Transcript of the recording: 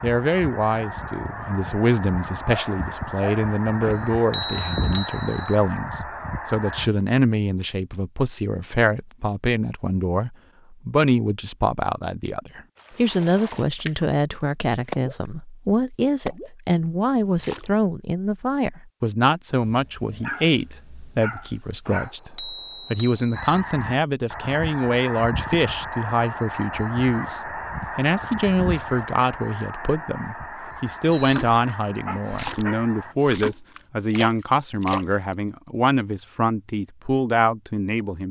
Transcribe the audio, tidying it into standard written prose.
They are very wise too, and this wisdom is especially displayed in the number of doors they have in each of their dwellings, so that should an enemy in the shape of a pussy or a ferret pop in at one door, Bunny would just pop out at the other. Here's another question to add to our catechism. What is it, and why was it thrown in the fire? It was not so much what he ate that the keepers grudged, but he was in the constant habit of carrying away large fish to hide for future use. And as he generally forgot where he had put them, he still went on hiding more. Known before this as a young costermonger having one of his front teeth pulled out to enable him